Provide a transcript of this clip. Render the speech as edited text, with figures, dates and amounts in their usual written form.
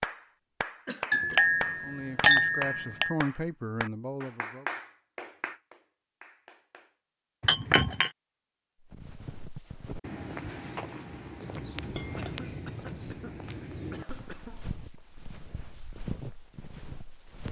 Only a few scraps of torn paper in the bowl of a broken.